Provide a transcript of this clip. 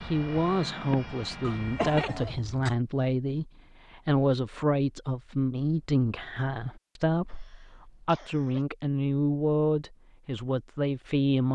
He was hopelessly in debt to his landlady, and was afraid of meeting her. Stop uttering a new word is what they fear